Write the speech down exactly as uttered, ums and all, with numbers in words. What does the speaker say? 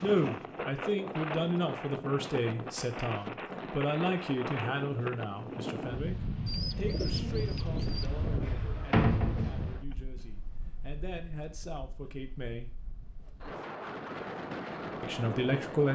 "No, I think we've done enough for the first day," said Tom. "But I'd like you to handle her now, Mister Fenwick. Take her straight across the Delaware River at Newcastle, New Jersey, and then head south for Cape May." The erection of the electrical